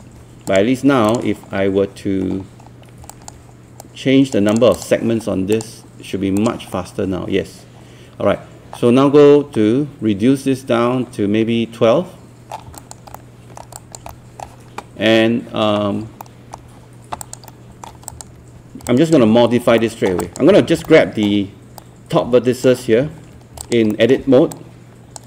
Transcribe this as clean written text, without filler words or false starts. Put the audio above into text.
But at least now, if I were to change the number of segments on this, it should be much faster now. Yes. All right. So now go to reduce this down to maybe 12. And I'm just going to modify this straight away. I'm going to just grab the top vertices here in edit mode.